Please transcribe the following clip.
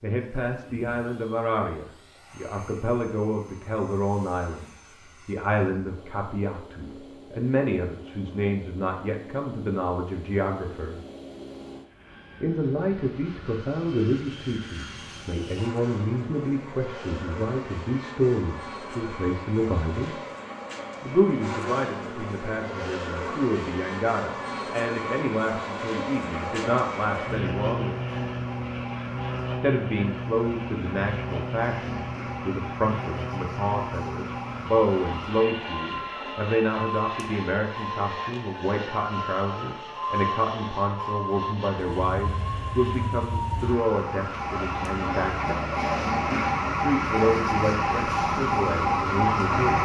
They have passed the island of Araria, the archipelago of the Calderon Island, the island of Capiatu, and many others whose names have not yet come to the knowledge of geographers. In the light of these profound religious teachings, may anyone reasonably question the right of these stories to a place in the Bible? The booty was divided between the passengers and the crew of the Jangada, and if any lasted until the evening, it did not last any longer. Instead of being clothed in the national fashion, with a frontlet, macaw feathers, bow, and blowfield, have they not adopted the American costume of white cotton trousers and a cotton poncho woven by their wives, who have become thorough adepts in its manufacture? The streets will always be like French circle eggs and